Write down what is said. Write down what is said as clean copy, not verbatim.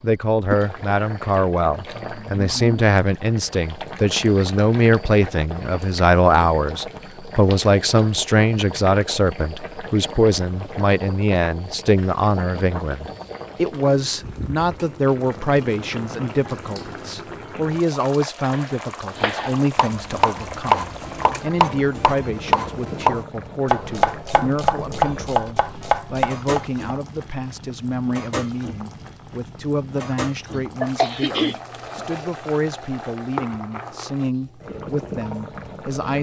They called her Madame Carwell, and they seemed to have an instinct that she was no mere plaything of his idle hours, but was like some strange exotic serpent whose poison might in the end sting the honor of England. It was not that there were privations and difficulties, for he has always found difficulties only things to overcome, and endured privations with cheerful fortitude. His miracle of control, by evoking out of the past his memory of a meeting with two of the vanished great ones of the earth, stood before his people leading them, singing with them, his eyes